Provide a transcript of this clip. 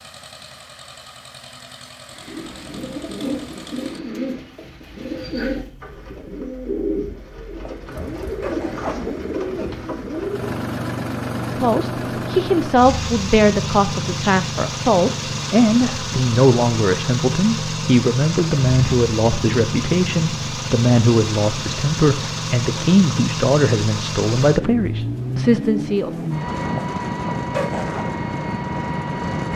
Most, he himself would bear the cost of the transfer of salt, and, being no longer a simpleton, he remembered the man who had lost his reputation, the man who had lost his temper, and the king whose daughter had been stolen by the fairies. Consistency of